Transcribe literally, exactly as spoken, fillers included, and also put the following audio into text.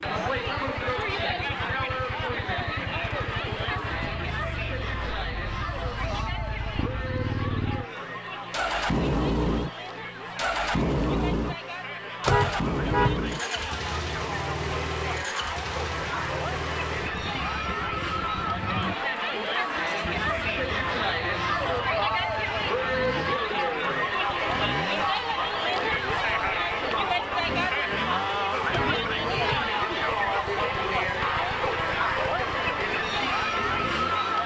(no speech)